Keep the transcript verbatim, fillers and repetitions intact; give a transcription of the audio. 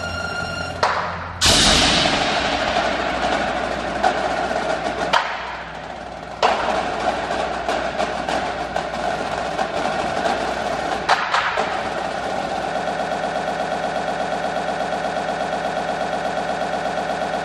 (no speech)